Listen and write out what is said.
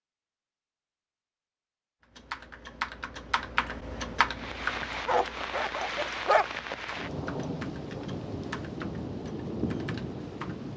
(no speech)